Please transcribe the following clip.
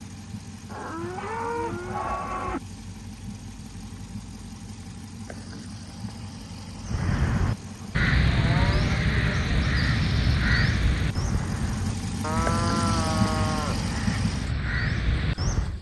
(no speech)